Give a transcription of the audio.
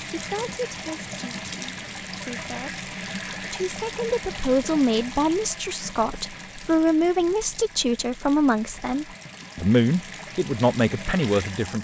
He felt his pulse beating, as he said, "to second the proposal made by Mr. Scott for removing Mr. Tooter from amongst them." "The moon? It would not make a pennyworth of difference.